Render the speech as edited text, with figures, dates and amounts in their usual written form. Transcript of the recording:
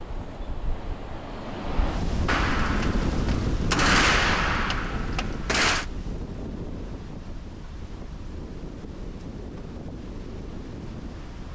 (no speech)